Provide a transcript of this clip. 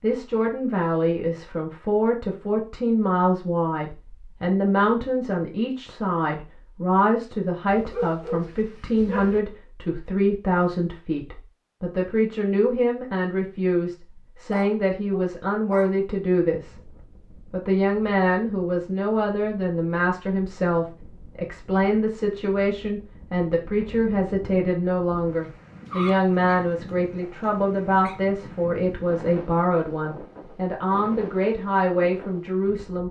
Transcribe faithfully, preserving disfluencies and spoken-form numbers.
This Jordan Valley is from four to fourteen miles wide, and the mountains on each side rise to the height of from fifteen hundred to three thousand feet. But the preacher knew him and refused, saying that he was unworthy to do this. But the young man, who was no other than the master himself, explained the situation, and the preacher hesitated no longer. The young man was greatly troubled about this, for it was a borrowed one, and on the great highway from Jerusalem